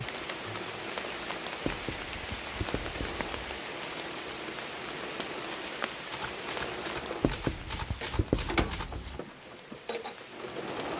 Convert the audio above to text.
(no speech)